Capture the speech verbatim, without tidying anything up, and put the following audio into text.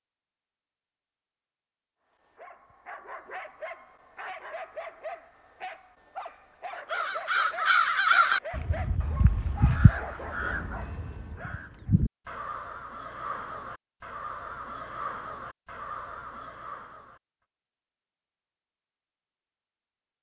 (no speech)